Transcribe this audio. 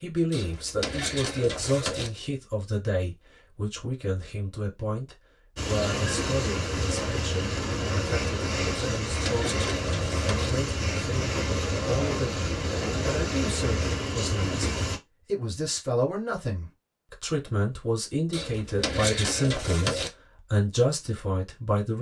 He believes that this was the exhausting heat of the day, which weakened him to a point where the scoring inspection affected his process and made him think all the time that a new circuit was necessary. It was this fellow or nothing. Treatment was indicated by the symptoms and justified by the